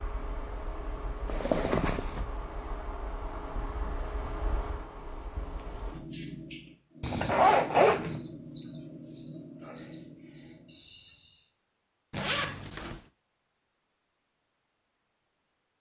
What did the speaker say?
(no speech)